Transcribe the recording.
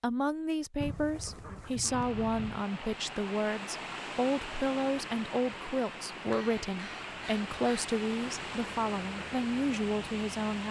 Among these papers, he saw one on which the words "old pillows and old quilts" were written, and close to these the following, unusual to his own